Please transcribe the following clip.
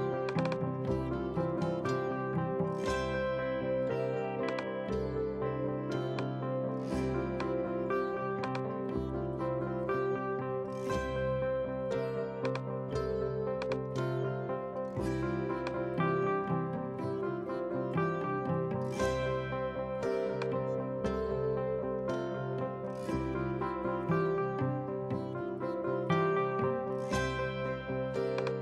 (no speech)